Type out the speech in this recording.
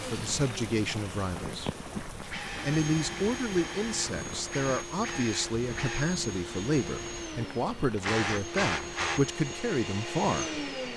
for the subjugation of rivals. And in these orderly insects, there are obviously a capacity for labor, and cooperative labor at that, which could carry them far.